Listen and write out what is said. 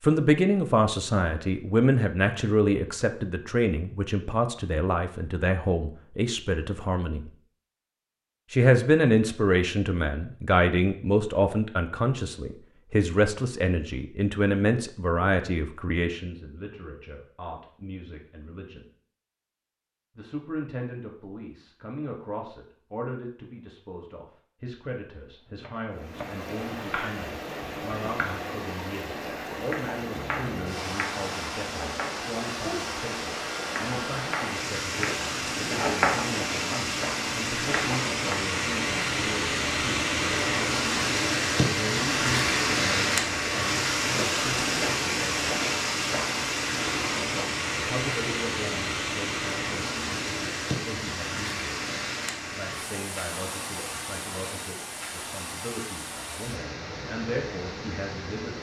From the beginning of our society, women have naturally accepted the training which imparts to their life and to their home a spirit of harmony. She has been an inspiration to man, guiding, most often unconsciously, his restless energy into an immense variety of creations in literature, art, music, and religion. The superintendent of police, coming across it, ordered it to be disposed of. His creditors, his hirelings, and all his enemies are out for the year. All manner of criminals and assault of debtors form part of the cases, and are practically segregated, but they are becoming of the money, and the victims of the biological, psychological responsibilities of women, and therefore he has the liberty